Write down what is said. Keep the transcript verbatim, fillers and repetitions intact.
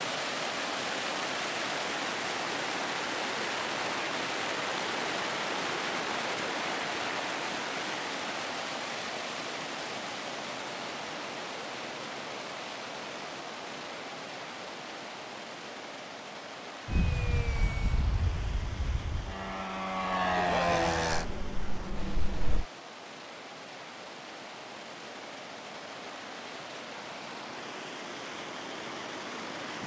(no speech)